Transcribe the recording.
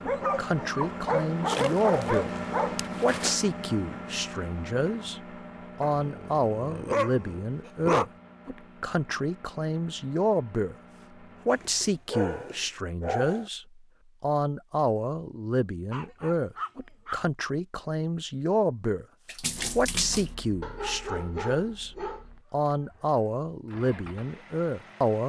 Country claims your bill. What seek you, strangers, on our Libyan earth? What country claims your birth? What seek you, strangers, on our Libyan earth? What country claims your birth? What seek you, strangers, on our Libyan earth?